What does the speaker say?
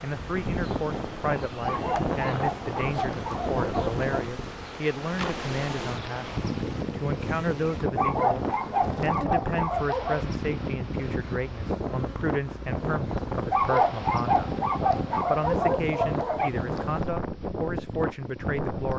In the free intercourse of private life, and amidst the dangers of the court of Galerius, he had learned to command his own passions, to encounter those of his equals, and to depend for his present safety and future greatness on the prudence and firmness of his personal conduct. But on this occasion either his conduct or his fortune betrayed the glory